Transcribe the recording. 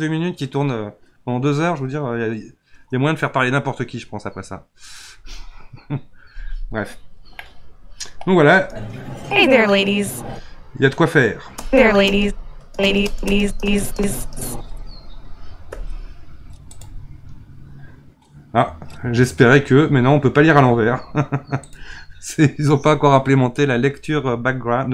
2 minutes qui tournent pendant 2 heures, je vous dire, il y a moyen de faire parler n'importe qui, je pense, après ça. Bref. Donc voilà. Hey there, ladies. Il y a de quoi faire. There, ladies. Ladies. Ah, j'espérais que... Mais non, on peut pas lire à l'envers. Ils ont pas encore implémenté la lecture background.